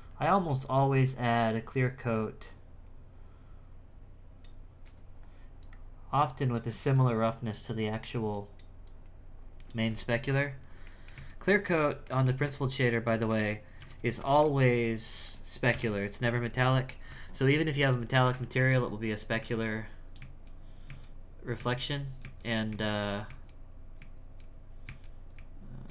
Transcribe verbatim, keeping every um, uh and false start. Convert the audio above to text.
I almost always add a clear coat, often with a similar roughness to the actual main specular. Clear coat on the principled shader, by the way, is always specular. It's never metallic. So even if you have a metallic material, it will be a specular reflection. And uh,